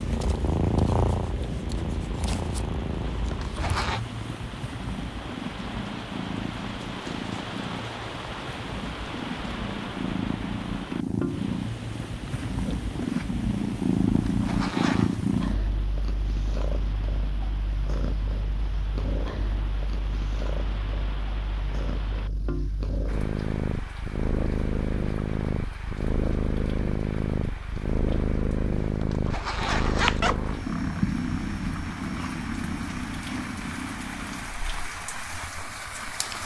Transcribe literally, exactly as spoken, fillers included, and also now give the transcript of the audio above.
(no speech)